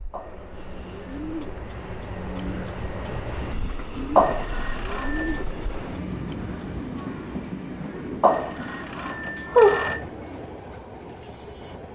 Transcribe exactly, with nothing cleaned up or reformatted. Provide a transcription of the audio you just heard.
(no speech)